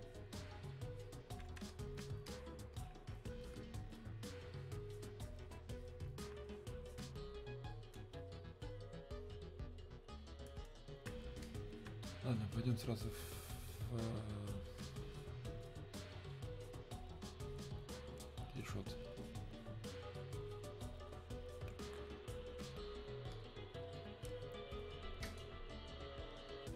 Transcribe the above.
Ладно, пойдем сразу в решет.